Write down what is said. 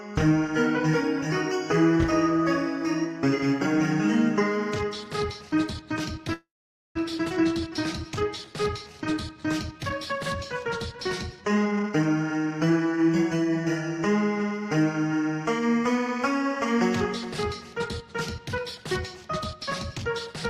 (no speech)